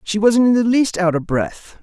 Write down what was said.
She wasn't in the least out of breath.